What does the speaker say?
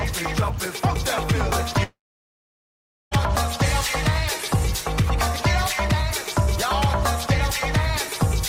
(no speech)